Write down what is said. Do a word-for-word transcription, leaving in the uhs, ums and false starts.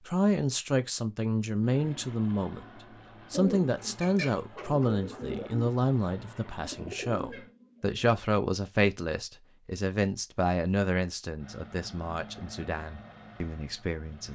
Try and strike something germane to the moment, something that stands out prominently in the limelight of the passing show. That Joffre was a fatalist is evinced by another instance of this march in Sudan. Human experiences.